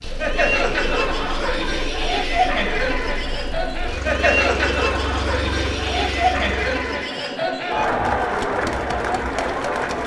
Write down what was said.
(no speech)